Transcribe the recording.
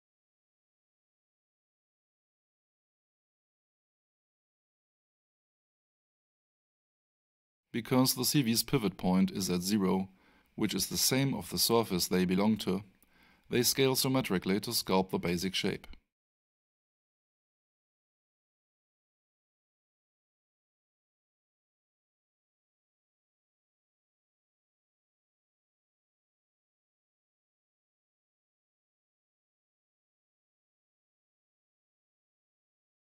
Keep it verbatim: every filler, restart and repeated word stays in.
Because the C V's pivot point is at zero, which is the same of the surface they belong to, they scale symmetrically to sculpt the basic shape.